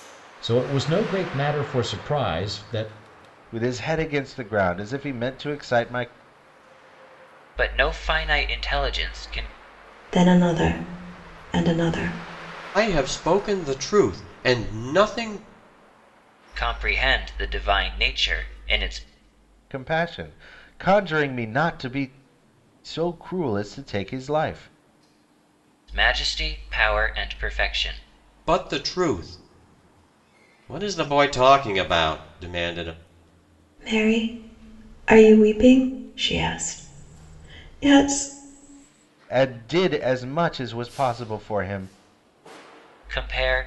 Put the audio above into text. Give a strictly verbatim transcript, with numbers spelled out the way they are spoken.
So it was no great matter for surprise that, with his head against the ground, as if he meant to excite my... But no finite intelligence can... Then another, and another. I have spoken the truth, and nothing... comprehend the divine nature in its... compassion, conjuring me not to be so cruel as to take his life. Majesty, power, and perfection. But the truth. What is the boy talking about? Demanded a... Mary, are you weeping? She asked. Yes. And did as much as was possible for him. Compare